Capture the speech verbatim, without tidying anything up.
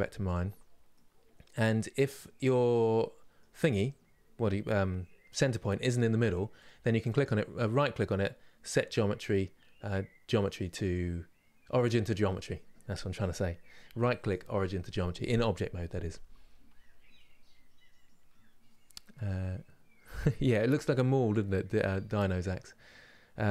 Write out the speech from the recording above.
back to mine. And if your thingy, what do you, um, center point isn't in the middle, then you can click on it, uh, right click on it, set geometry, uh, geometry to origin to geometry. That's what I'm trying to say. Right click origin to geometry in object mode, that is. Uh, yeah, it looks like a maul, doesn't it? The uh, Dino's axe.